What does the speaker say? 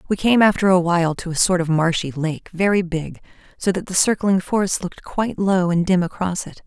We came after a while to a sort of marshy lake, very big, so that the circling forest looked quite low and dim across it.